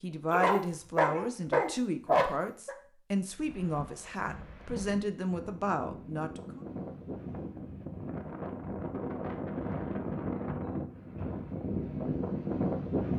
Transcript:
He divided his flowers into 2 equal parts, and sweeping off his hat, presented them with a bow not to